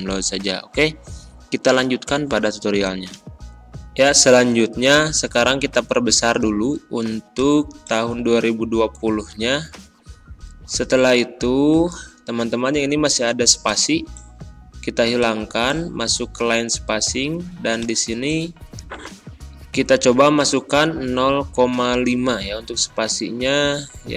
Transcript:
download saja. Oke, kita lanjutkan pada tutorialnya. Ya, selanjutnya sekarang kita perbesar dulu untuk tahun 2020-nya. Setelah itu, teman-teman, yang ini masih ada spasi, kita hilangkan, masuk ke line spacing, dan di sini kita coba masukkan 0,5 ya untuk spasinya. Ya,